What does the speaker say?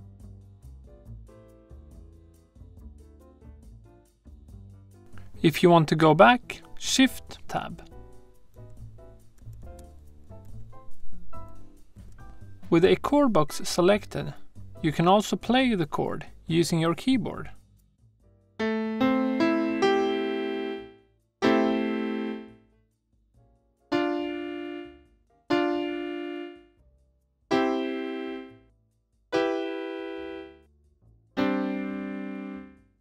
If you want to go back, Shift Tab. With a chord box selected, you can also play the chord using your keyboard.